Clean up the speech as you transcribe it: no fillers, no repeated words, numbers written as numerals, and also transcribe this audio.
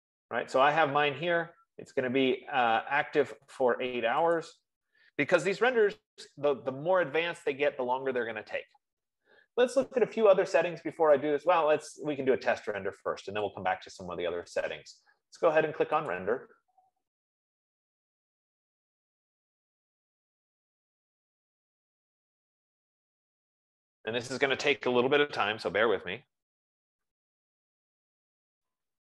right? So I have mine here. It's going to be active for 8 hours, because these renders, the more advanced they get, the longer they're going to take. Let's look at a few other settings before I do this. Well, we can do a test render first, and then we'll come back to some of the other settings. Let's go ahead and click on render. And this is going to take a little bit of time, so bear with me.